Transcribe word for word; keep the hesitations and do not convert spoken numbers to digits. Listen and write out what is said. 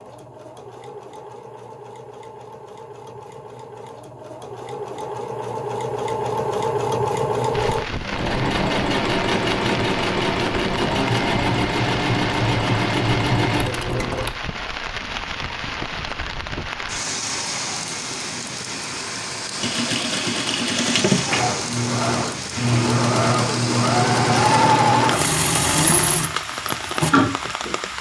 (no speech)